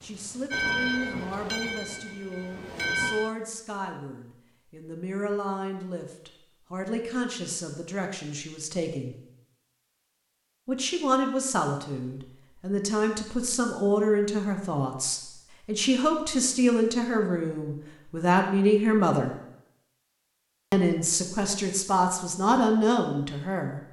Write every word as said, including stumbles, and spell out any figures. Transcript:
She slipped through the marble vestibule and soared skyward in the mirror-lined lift, hardly conscious of the direction she was taking. What she wanted was solitude and the time to put some order into her thoughts, and she hoped to steal into her room without meeting her mother. And in sequestered spots was not unknown to her.